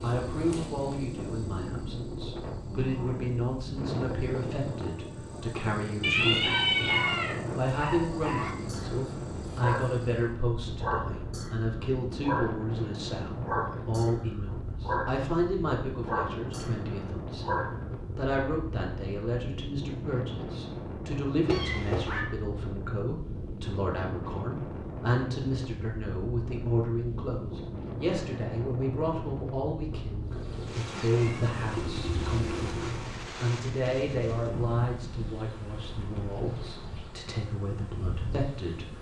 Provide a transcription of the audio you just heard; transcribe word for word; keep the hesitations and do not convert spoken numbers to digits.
I approve of all you do in my absence, but it would be nonsense and appear affected to carry you to. By having run myself, I got a better post today, and have killed two boars in a sow, all enormous. I find in my book of letters, twentieth of December, that I wrote that day a letter to Mister Burgess, to deliver to Messrs Biddulph and Co., to Lord Abercorn, and to Mister Bernot with the order enclosed. Yesterday, when we brought home all we killed, it filled the house completely, and today they are obliged to whitewash the walls to take away the blood affected